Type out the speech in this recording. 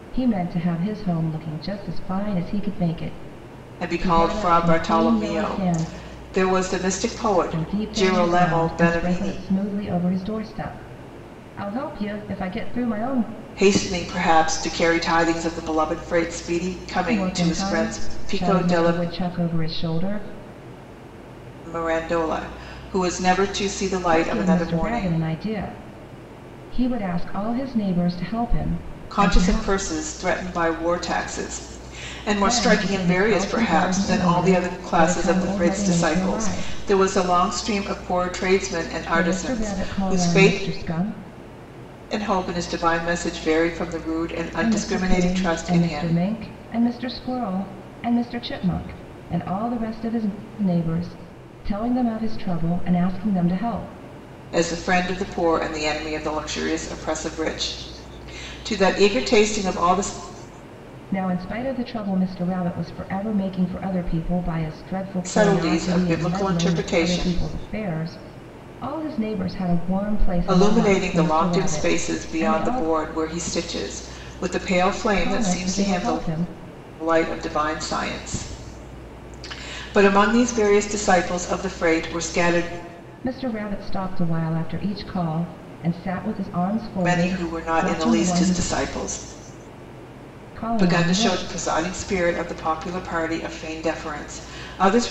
He meant to have his home looking just as fine as he could make it. And be called Fra Bartolomeo. There was the mystic poet, Girolamo Benevieni, smoothly over his doorstep. I'll help you if I get through my own. Hastening perhaps to carry tidings of the beloved Frate's speedy coming to his friends Pico della Woodchuck over his shoulder, Mirandola, who was never to see the light of another morning. An idea. He would ask all his neighbors to help him. Conscious of curses threatened by war taxes, and more striking and various perhaps than all the other classes of the Frate's disciples, there was a long stream of poor tradesmen and artisans, whose faith and hope in his divine message varied from the rude and undiscriminating trust in him. Mr. Mink, and Mr. Squirrel, and Mr. Chipmunk, and all the rest of his neighbors, telling them of his trouble and asking them to help. As the friend of the poor and the enemy of the luxurious, oppressive rich. To that eager tasting of all this. Now, in spite of the trouble Mr. Rabbit was forever making for other people by his dreadful subtleties of biblical interpretation, other people's affairs, all his neighbors had a warm place illuminating the locked-in spaces beyond the board where he stitches, with the pale flame that seems to him the light of divine science. But among these various disciples of the Frate were scattered. Mr. Rabbit stopped a while after each call and sat with his arms folded, many who were not in the least his disciples, begun to show the presiding spirit of the popular party of feigned deference. Others